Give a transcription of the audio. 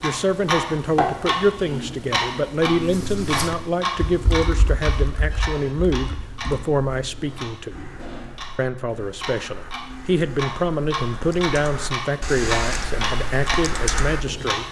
Your servant has been told to put your things together, but Lady Linton did not like to give orders to have them actually moved before my speaking to. Grandfather especially. He had been prominent in putting down some factory riots and had acted as magistrate